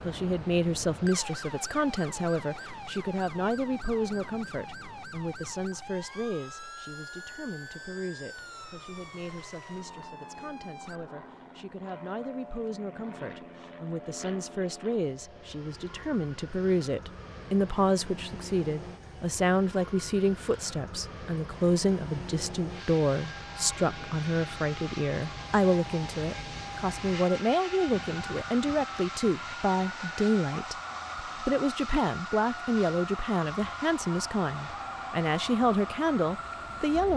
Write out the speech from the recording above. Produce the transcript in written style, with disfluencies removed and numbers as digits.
Till she had made herself mistress of its contents, however, she could have neither repose nor comfort, and with the sun's first rays she was determined to peruse it. Till she had made herself mistress of its contents, however, she could have neither repose nor comfort, and with the sun's first rays she was determined to peruse it. In the pause which succeeded, a sound like receding footsteps and the closing of a distant door struck on her affrighted ear. "I will look into it. Cost me what it may, I will look into it, and directly, too, by daylight." But it was Japan, black and yellow Japan of the handsomest kind, and as she held her candle, the yellow